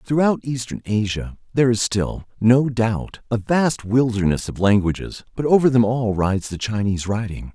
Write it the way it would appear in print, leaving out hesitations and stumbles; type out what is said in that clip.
Throughout Eastern Asia, there is still, no doubt, a vast wilderness of languages, but over them all rides the Chinese writing.